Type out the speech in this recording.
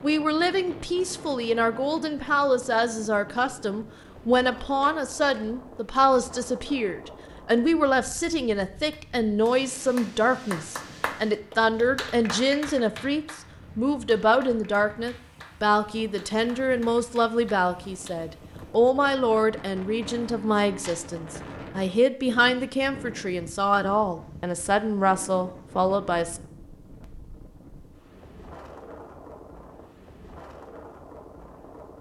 We were living peacefully in our golden palace as is our custom, when upon a sudden the palace disappeared, and we were left sitting in a thick and noisome darkness, and it thundered, and jinns and afrits moved about in the darkness. Balki, the tender and most lovely Balki, said, "O my lord and regent of my existence, I hid behind the camphor tree and saw it all," and a sudden rustle, followed by a